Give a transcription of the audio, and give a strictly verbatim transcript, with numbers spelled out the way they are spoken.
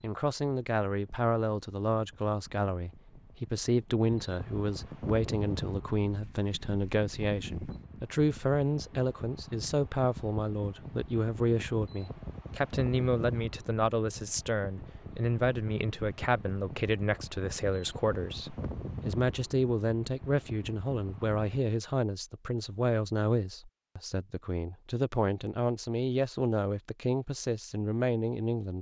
In crossing the gallery parallel to the large glass gallery, he perceived De Winter, who was waiting until the Queen had finished her negotiation. "A true friend's eloquence is so powerful, my lord, that you have reassured me." Captain Nemo led me to the Nautilus's stern and invited me into a cabin located next to the sailors' quarters. "His Majesty will then take refuge in Holland, where I hear His Highness the Prince of Wales now is," said the Queen. "To the point, and answer me yes or no if the King persists in remaining in England."